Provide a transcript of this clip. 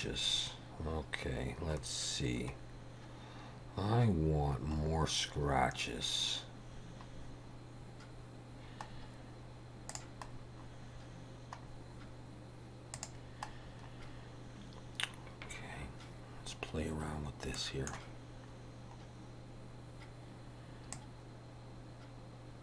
Okay, let's see. I want more scratches. Okay, let's play around with this here.